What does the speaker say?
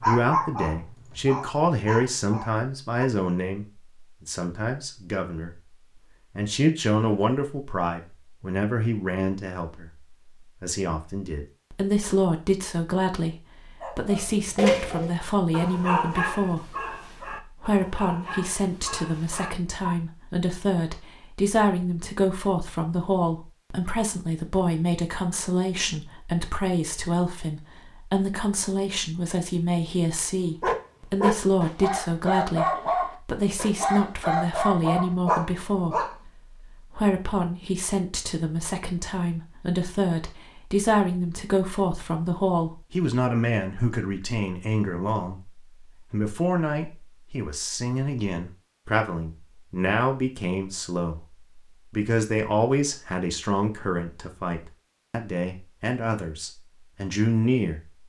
Throughout the day, she had called Harry sometimes by his own name, and sometimes Governor, and she had shown a wonderful pride whenever he ran to help her, as he often did. And this lord did so gladly, that they ceased not from their folly any more than before. Whereupon he sent to them a second time, and a third, desiring them to go forth from the hall. And presently the boy made a consolation and praise to Elphin, and the consolation was as you may here see. And this lord did so gladly, that they ceased not from their folly any more than before. Whereupon he sent to them a second time, and a third, desiring them to go forth from the hall. He was not a man who could retain anger long, and before night he was singing again. Traveling now became slow, because they always had a strong current to fight that day and others, and drew near